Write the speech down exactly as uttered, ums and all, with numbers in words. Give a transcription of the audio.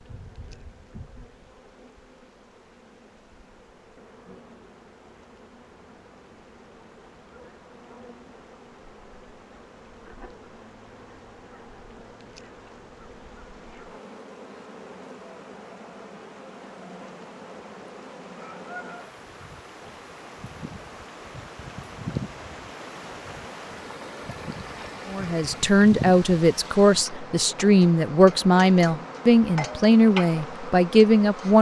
Has turned out of its course the stream that works my mill, in a plainer way, by giving up one